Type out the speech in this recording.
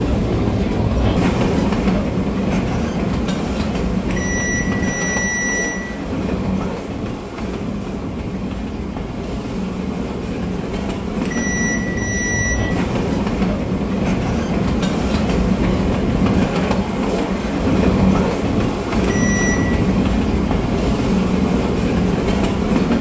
(no speech)